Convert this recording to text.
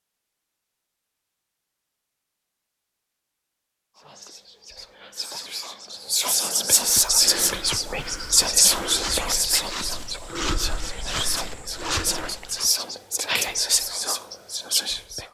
(no speech)